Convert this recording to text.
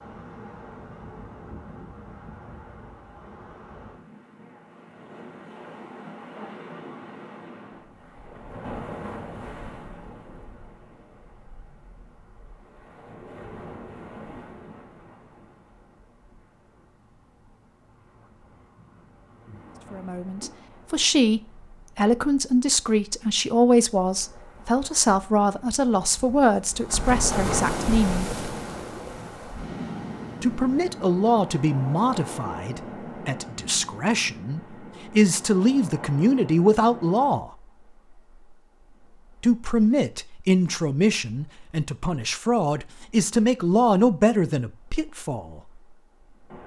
For a moment, for she, eloquent and discreet as she always was, felt herself rather at a loss for words to express her exact meaning. To permit a law to be modified at discretion is to leave the community without law. To permit intromission and to punish fraud is to make law no better than a pitfall.